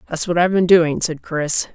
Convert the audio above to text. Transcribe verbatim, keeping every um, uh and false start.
That's what I've been doing, said Chris.